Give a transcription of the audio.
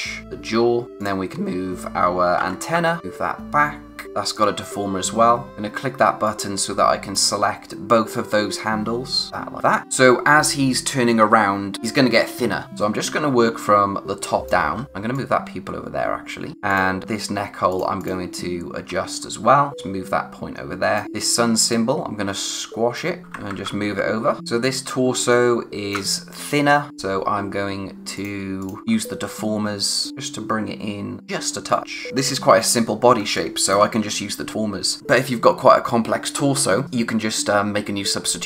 the jaw, and then we can move our antenna, move that back. That's got a deformer as well. I'm going to click that button so that I can select both of those handles, like that. So as he's turning around, he's going to get thinner. So I'm just going to work from the top down. I'm going to move that pupil over there actually. And this neck hole I'm going to adjust as well. Let's move that point over there. This sun symbol, I'm going to squash it and just move it over. So this torso is thinner. So I'm going to use the deformers just to bring it in just a touch. This is quite a simple body shape, so I can just use the deformers. But if you've got quite a complex torso, you can just make a new substitution